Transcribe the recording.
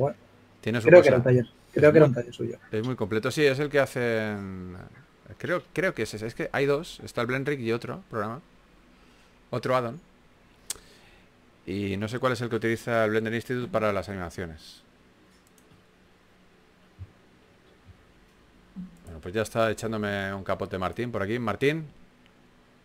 Bueno, creo que era un taller. Creo que era un taller suyo. Es muy completo. Sí, es el que hacen... Creo que es ese. Es que hay dos. Está el Blendrick y otro programa. Otro add-on. Y no sé cuál es el que utiliza el Blender Institute para las animaciones. Bueno, pues ya está echándome un capote Martín por aquí. Martín,